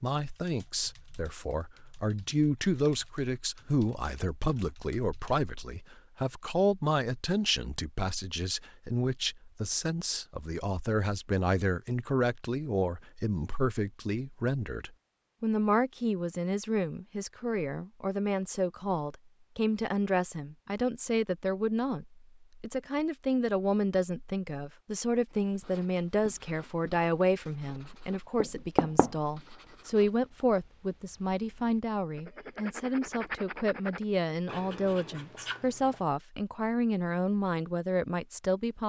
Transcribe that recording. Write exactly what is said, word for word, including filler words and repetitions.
My thanks, therefore, are due to those critics who, either publicly or privately, have called my attention to passages in which the sense of the author has been either incorrectly or imperfectly rendered. When the Marquis was in his room, his courier, or the man so called, came to undress him, I don't say that there would not. It's a kind of thing that a woman doesn't think of. The sort of things that a man does care for die away from him, and of course it becomes dull. So he went forth with this mighty fine dowry, and set himself to equip Medea in all diligence, herself off, inquiring in her own mind whether it might still be possible